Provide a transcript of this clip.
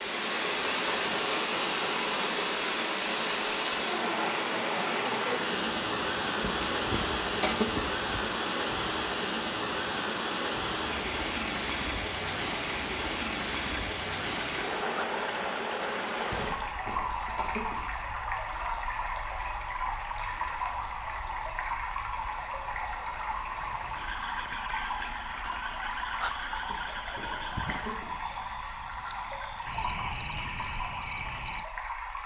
(no speech)